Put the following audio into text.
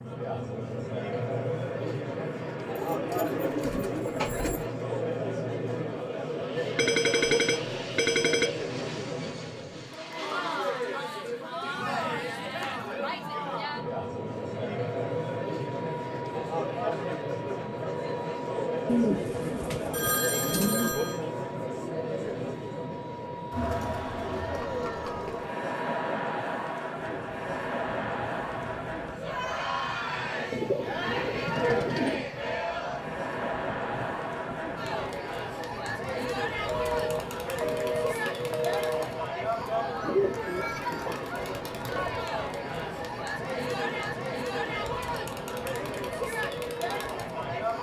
(no speech)